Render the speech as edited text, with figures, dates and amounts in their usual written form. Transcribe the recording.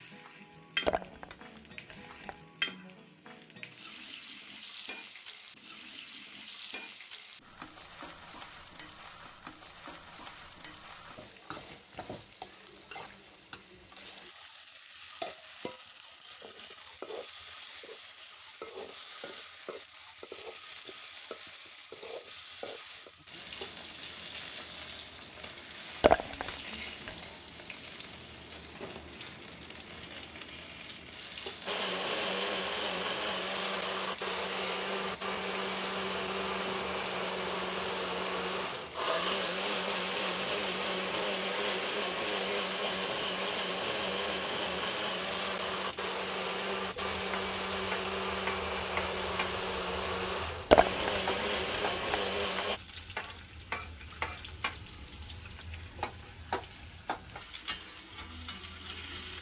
(no speech)